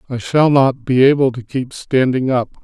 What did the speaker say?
I shall not be able to keep standing up.